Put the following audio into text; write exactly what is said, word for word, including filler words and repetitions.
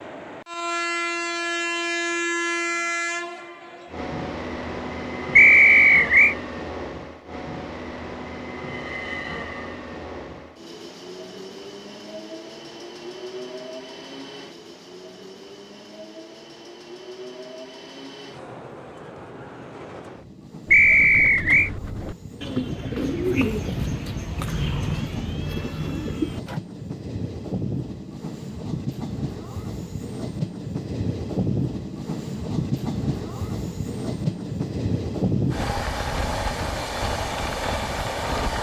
(no speech)